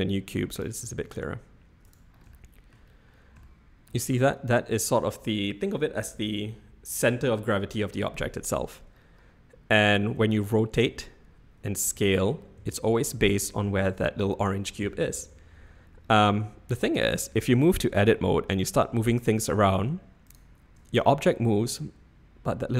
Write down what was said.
a new cube, so this is a bit clearer. You see that? That is sort of the, think of it as the center of gravity of the object itself. And when you rotate and scale, it's always based on where that little orange cube is. The thing is, if you move to edit mode and you start moving things around, your object moves, but that little